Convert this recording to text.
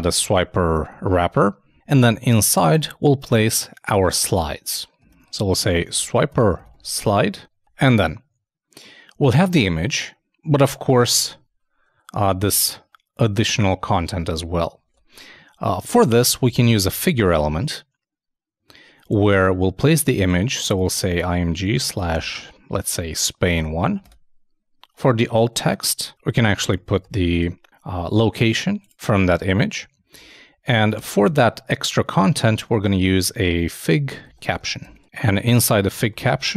the Swiper wrapper. And then inside we'll place our slides. So we'll say Swiper slide, and then we'll have the image, but of course, this additional content as well. For this, we can use a figure element where we'll place the image. So we'll say img/ let's say Spain 1. For the alt text, we can actually put the location from that image. And for that extra content, we're going to use a fig caption. And inside the fig caption,